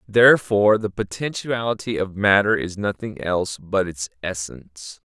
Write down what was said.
Therefore, the potentiality of matter is nothing else but its essence.